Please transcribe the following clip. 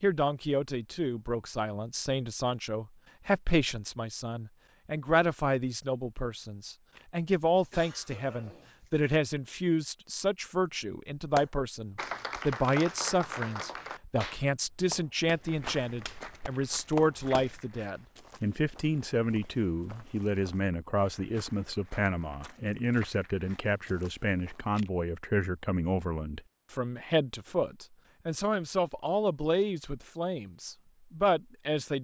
Here Don Quixote too broke silence, saying to Sancho, "Have patience, my son, and gratify these noble persons, and give all thanks to heaven that it has infused such virtue into thy person that by its sufferings thou canst disenchant the enchanted and restore to life the dead." In 1572 he led his men across the Isthmus of Panama and intercepted and captured a Spanish convoy of treasure coming overland, from head to foot, and saw himself all ablaze with flames. But, as they